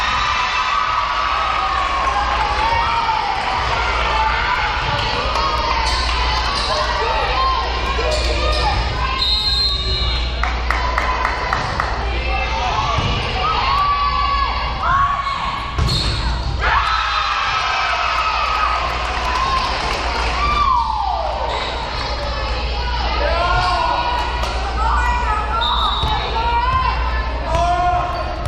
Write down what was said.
(no speech)